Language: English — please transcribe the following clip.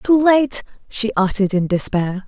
Too late, she uttered in despair.